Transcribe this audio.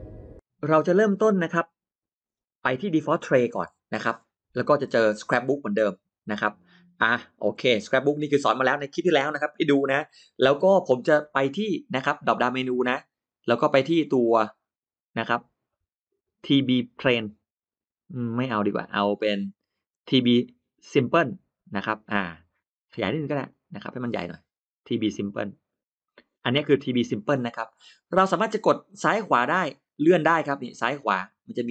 เราจะเริ่มต้นนะครับไปที่ default tray ก่อนนะครับแล้วก็จะเจอ scrapbook เหมือนเดิมนะครับโอเค scrapbook นี่คือสอนมาแล้วในคลิปที่แล้วนะครับให้ดูนะแล้วก็ผมจะไปที่นะครับดรอปดาวน์เมนูนะแล้วก็ไปที่ตัวนะครับ TB plain ไม่เอาดีกว่าเอาเป็น TB simple นะครับขยายนิดนึงก็ได้นะครับให้มันใหญ่หน่อย TB simple อันนี้คือ TB simple นะครับเราสามารถจะกดซ้ายขวาได้เลื่อนได้ครับนี่ซ้ายขวามันจะมี